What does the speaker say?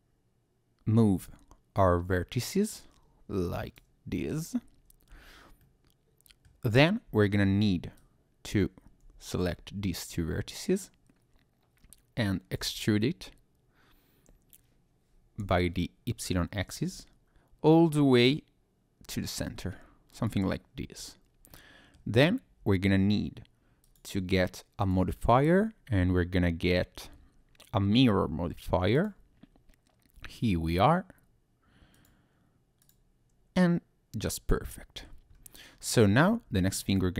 move our vertices like this. Then we're gonna need to select these two vertices and extrude it by the Y axis all the way to the center, something like this. Then we're gonna need to get a modifier, and we're gonna get a mirror modifier. Here we are, and just perfect. So now the next thing we're